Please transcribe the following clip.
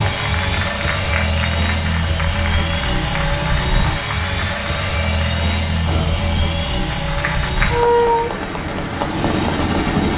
(no speech)